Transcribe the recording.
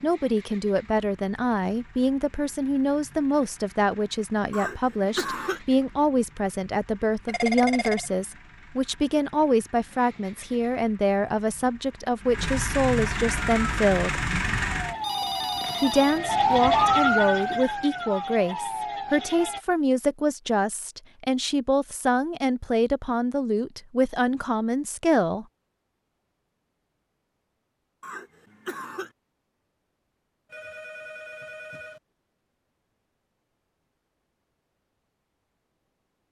Nobody can do it better than I, being the person who knows the most of that which is not yet published, being always present at the birth of the young verses, which begin always by fragments here and there of a subject of which his soul is just then filled. He danced, walked, and rode with equal grace. Her taste for music was just, and she both sung and played upon the lute with uncommon skill.